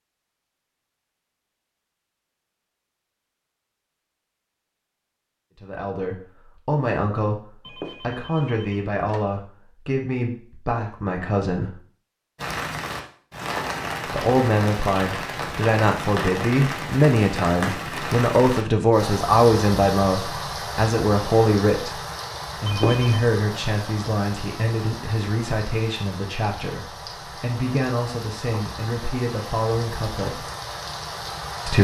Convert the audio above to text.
To the elder, "O my uncle, I conjure thee by Allah, give me back my cousin." The old man replied, "Did I not forbid thee, many a time, when the oath of divorce was always in thy mouth, as it were holy writ?" And when he heard her chant these lines, he ended his recitation of the chapter, and began also to sing, and repeated the following couplet.